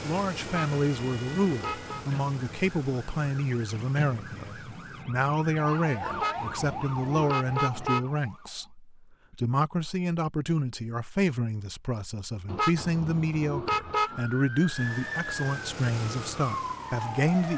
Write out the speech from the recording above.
Large families were the rule among the capable pioneers of America. Now they are rare, except in the lower industrial ranks. Democracy and opportunity are favoring this process of increasing the mediocre and reducing the excellent strains of stock, have gained the